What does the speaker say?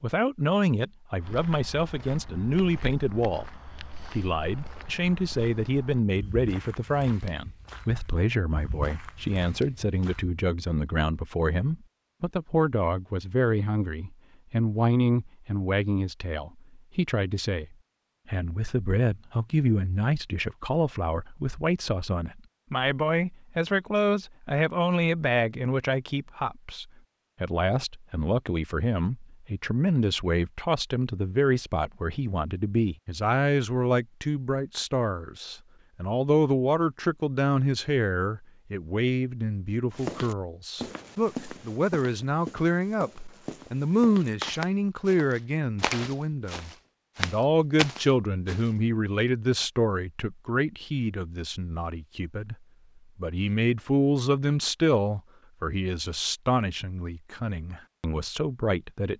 Without knowing it, I rubbed myself against a newly painted wall. He lied, ashamed to say that he had been made ready for the frying pan. "With pleasure, my boy," she answered, setting the 2 jugs on the ground before him. But the poor dog was very hungry, and whining and wagging his tail, he tried to say, "And with the bread, I'll give you a nice dish of cauliflower with white sauce on it." "My boy, as for clothes, I have only a bag in which I keep hops." At last, and luckily for him, a tremendous wave tossed him to the very spot where he wanted to be. His eyes were like 2 bright stars, and although the water trickled down his hair, it waved in beautiful curls. "Look, the weather is now clearing up, and the moon is shining clear again through the window." And all good children to whom he related this story took great heed of this naughty Cupid. But he made fools of them still, for he is astonishingly cunning. It was so bright that it